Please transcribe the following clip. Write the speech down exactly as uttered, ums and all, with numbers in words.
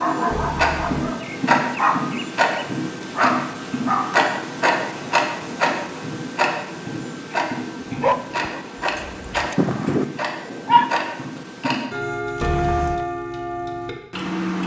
(no speech)